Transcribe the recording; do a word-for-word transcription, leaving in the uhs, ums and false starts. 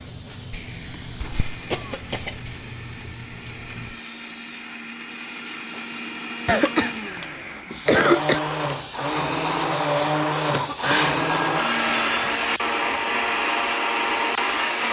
(no speech)